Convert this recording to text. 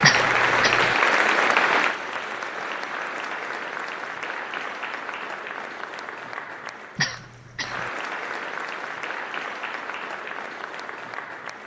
(no speech)